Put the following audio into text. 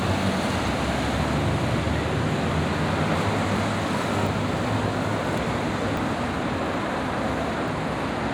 (no speech)